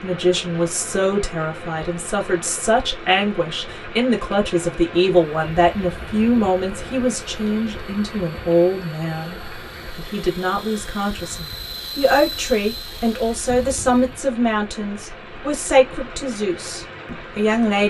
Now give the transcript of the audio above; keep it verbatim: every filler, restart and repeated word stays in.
The magician was so terrified and suffered such anguish in the clutches of the evil one that in a few moments he was changed into an old man. But he did not lose consciousness. The oak tree, and also the summits of mountains, were sacred to Zeus. A young lady